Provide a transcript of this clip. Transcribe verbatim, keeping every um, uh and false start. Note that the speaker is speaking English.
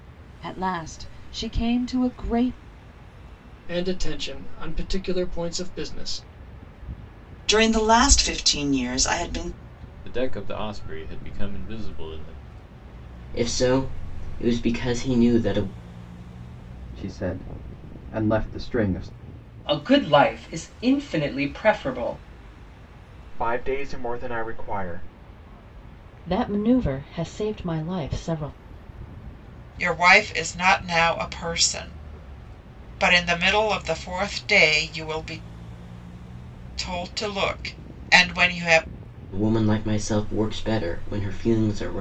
At last she came to a great and attention on particular points of business. During the last fifteen years I had been... The deck of the Osprey had become invisible in them. If so, it was because he knew that a... She said, and left the string of... A good life is infinitely preferable. Five days are more than I require. That maneuver has saved my life several... Your wife is not now a person, but in the middle of the fourth day you will be told to look, and when you have... A woman like myself works better when her feelings are